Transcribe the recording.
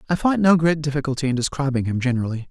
I find no great difficulty in describing him generally.